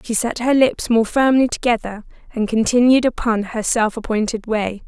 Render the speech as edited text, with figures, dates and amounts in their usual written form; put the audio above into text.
She set her lips more firmly together and continued upon her self-appointed way.